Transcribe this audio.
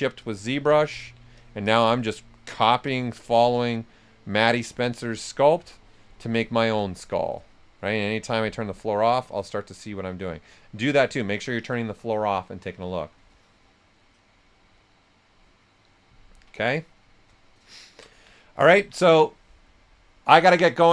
shipped with ZBrush, and now I'm just copying, following Matty Spencer's sculpt to make my own skull, right? And anytime I turn the floor off, I'll start to see what I'm doing. Do that too. Make sure you're turning the floor off and taking a look. Okay? All right, so I got to get going.